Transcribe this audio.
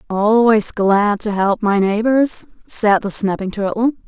"Always glad to help my neighbors," said the Snapping Turtle.